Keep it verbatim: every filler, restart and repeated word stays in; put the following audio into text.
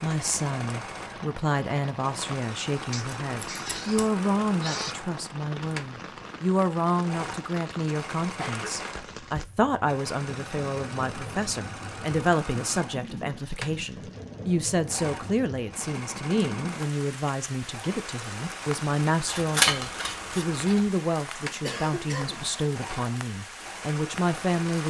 "My son," replied Anne of Austria, shaking her head, "you are wrong not to trust my word. You are wrong not to grant me your confidence. I thought I was under the ferule of my professor, and developing a subject of amplification. You said so clearly, it seems to me, when you advised me to give it to him, was my master on earth, to resume the wealth which his bounty has bestowed upon me, and which my family would